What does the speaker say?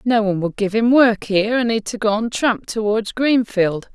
No one would give him work here, and he'd to go on tramp towards Greenfield.